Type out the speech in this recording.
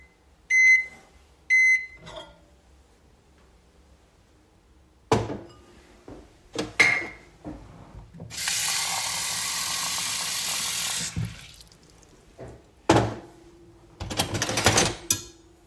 (no speech)